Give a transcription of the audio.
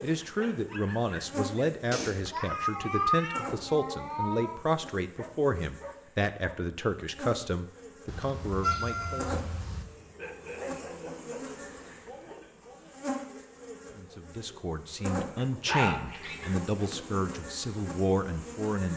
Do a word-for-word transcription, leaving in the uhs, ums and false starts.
It is true that Romanus was led after his capture to the tent of the Sultan and laid prostrate before him, that after the Turkish custom, the conqueror might close of discord seemed unchanged, and the double scourge of civil war and foreign